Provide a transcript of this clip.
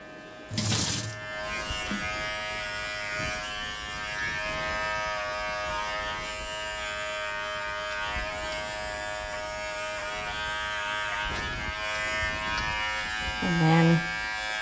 Oh man.